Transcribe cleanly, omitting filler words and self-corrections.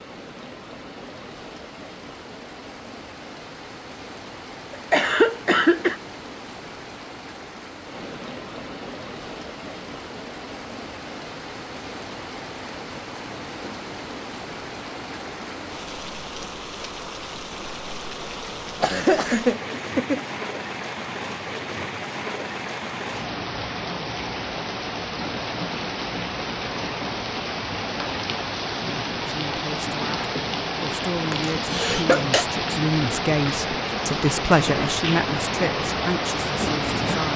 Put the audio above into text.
Restoring Yurta's feelings to Talima's gaze of displeasure as she met Miss Tripp's anxiously solicitous eyes.